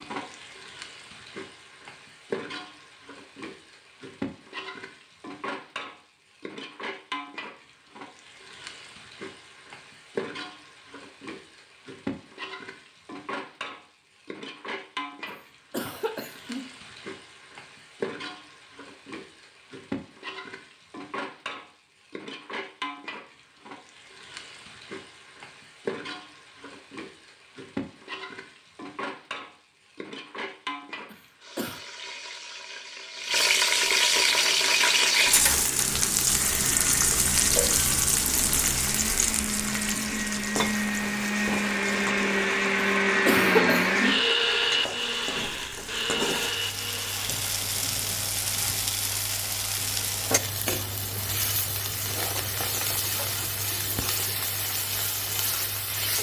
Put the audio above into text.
(no speech)